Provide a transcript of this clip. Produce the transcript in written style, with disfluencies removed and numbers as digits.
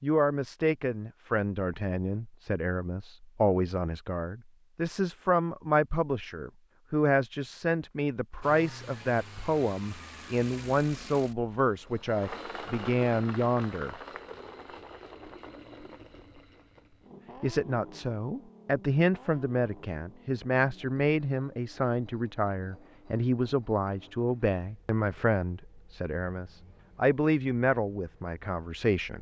"You are mistaken, friend D'Artagnan," said Aramis, always on his guard. "This is from my publisher, who has just sent me the price of that poem in one-syllable verse which I began yonder. Is it not so?" At the hint from the mendicant, his master made him a sign to retire, and he was obliged to obey. "My friend," said Aramis, "I believe you meddle with my conversation.